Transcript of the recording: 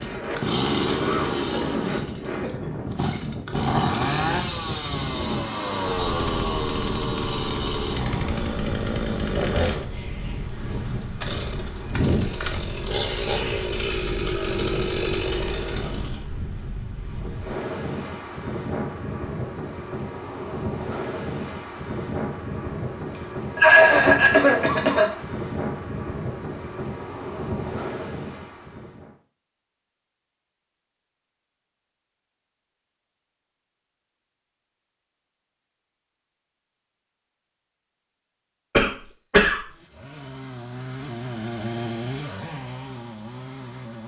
(no speech)